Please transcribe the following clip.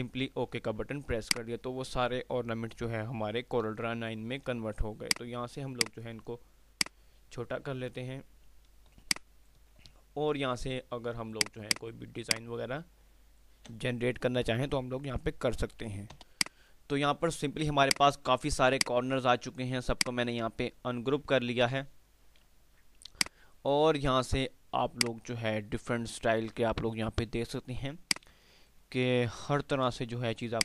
Simply okay का button press कर दिया तो वो सारे ऑर्नामेंट जो है हमारे CorelDRAW 9 में कन्वर्ट हो गए। तो यहाँ से हम लोग जो है इनको छोटा कर लेते हैं और यहाँ से अगर हम लोग जो है कोई भी डिज़ाइन वगैरह जनरेट करना चाहें तो हम लोग यहाँ पे कर सकते हैं। तो यहाँ पर सिंपली हमारे पास काफ़ी सारे कॉर्नर्स आ चुके हैं, सबको मैंने यहाँ पे अनग्रुप कर लिया है और यहाँ से आप लोग जो है डिफरेंट स्टाइल के आप लोग यहाँ पे देख सकते हैं कि हर तरह से जो है चीज़ आप